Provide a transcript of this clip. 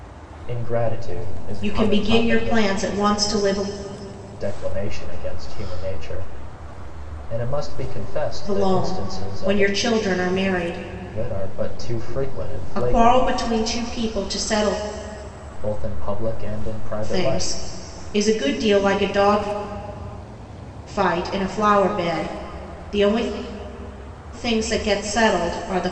Ingratitude is You can begin your plans at once to live a declamation against human nature. And it must be confessed that instances when your children are married that are but too frequent and flagrant. A quarrel between two people to settle both in public and in private life is a good deal like a dog fight in a flower bed. The only things that get settled are the